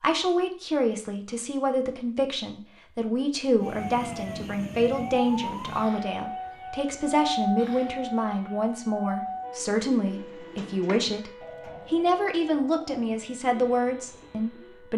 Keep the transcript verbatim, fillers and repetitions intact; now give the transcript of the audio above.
I shall wait curiously to see whether the conviction that we two are destined to bring fatal danger to Armadale takes possession of Midwinter's mind once more. Certainly, if you wish it. He never even looked at me as he said the words, but